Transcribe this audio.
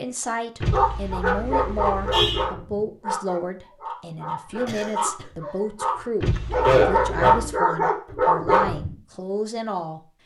inside. In a moment more, a boat was lowered, and in a few minutes the boat's crew, of which I was one, were lying, clothes and all,